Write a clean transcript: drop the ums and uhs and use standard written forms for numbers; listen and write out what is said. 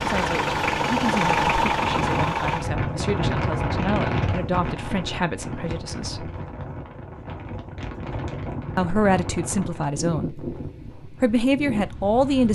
You can see how completely she's identified herself with Swedish Chantal's nationality and adopted French habits and prejudices. How her attitude simplified his own. Her behavior had all the